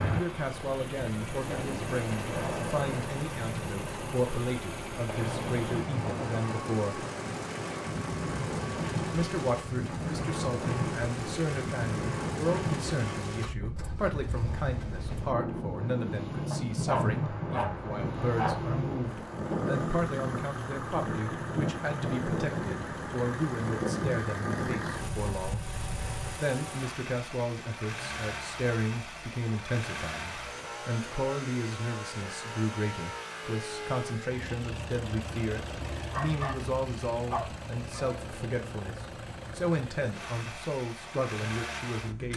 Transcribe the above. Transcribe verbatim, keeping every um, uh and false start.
Peter casts well again, forcing his brain to find any antidote or related of this greater evil than before. Mister Watford, Mister Sultan, and Sir Nathaniel were all concerned in the issue, partly from kindness of heart, for none of them could see suffering, even wild birds unmoved, and partly on account of their property, which had to be protected, or ruin would stare them in the face before long. Then Mister Caswell's efforts at staring became intensified, and Coralia's nervousness grew greater. This concentration of deadly fear, meaning resolve resolve, and self-forgetfulness, so intent on the soul struggle in which she was engaged,